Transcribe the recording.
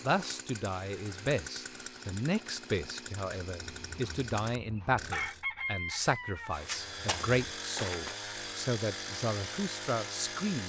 Thus to die is best. The next best, however, is to die in battle and sacrifice a great soul, so that Zarathustra screamed